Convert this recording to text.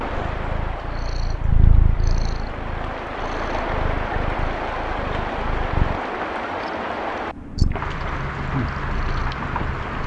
(no speech)